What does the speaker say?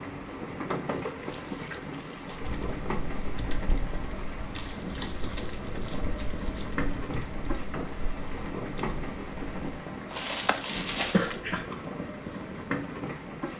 (no speech)